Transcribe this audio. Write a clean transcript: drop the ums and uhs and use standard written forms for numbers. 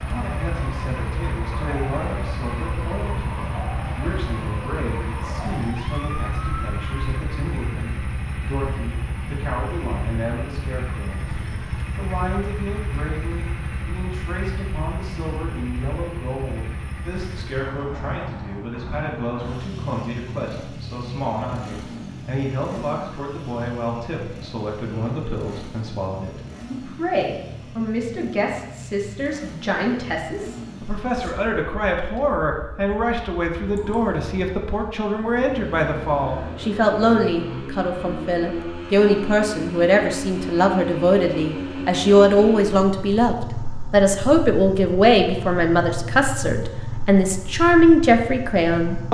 Dorothy, the Cowardly Lion, and the Scarecrow. The lines appeared bravely, being traced upon the silver in yellow gold. This the Scarecrow tried to do, but his padded gloves were too clumsy to clip, so small and ugly, and he held the box toward the boy while Tip selected one of the pills and swallowed it. Pray, are Mr. Guest's sisters giantesses? The professor uttered a cry of horror and rushed away through the door to see if the poor children were injured by the fall. She felt lonely, cuddled from Philip, the only person who had ever seemed to love her devotedly, as she had always longed to be loved. Let us hope it will give way before my mother's custard and this charming Geoffrey crayon.